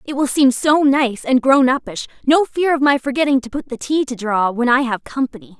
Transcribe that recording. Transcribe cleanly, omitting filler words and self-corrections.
It will seem so nice and grown-uppish, no fear of my forgetting to put the tea to draw when I have company.